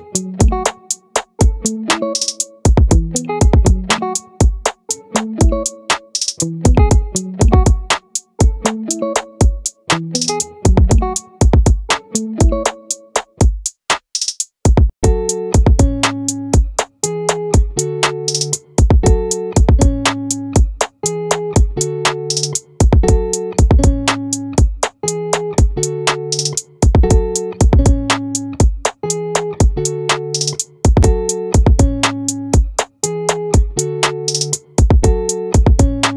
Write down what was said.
(no speech)